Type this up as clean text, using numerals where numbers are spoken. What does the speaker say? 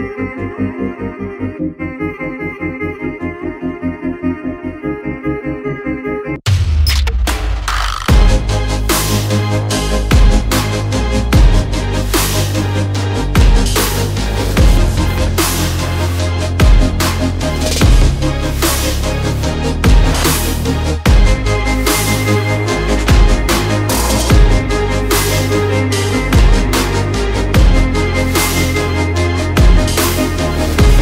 (no speech)